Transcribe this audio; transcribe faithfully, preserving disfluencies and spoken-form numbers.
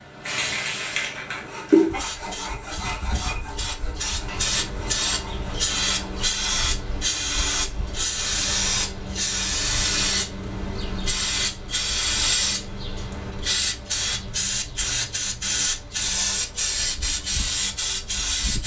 (no speech)